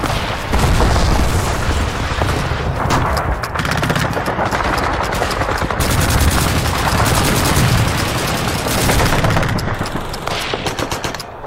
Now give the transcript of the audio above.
(no speech)